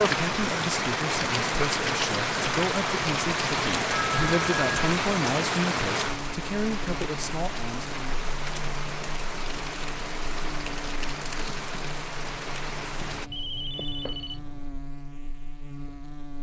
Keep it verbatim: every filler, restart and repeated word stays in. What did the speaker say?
The captain of the schooner sent his first ashore to go up the country to the king, who lived about twenty-four miles from the coast, to carry a couple of small arms